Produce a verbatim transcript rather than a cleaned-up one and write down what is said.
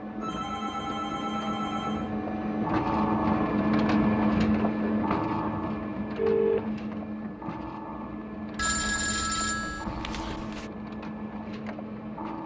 (no speech)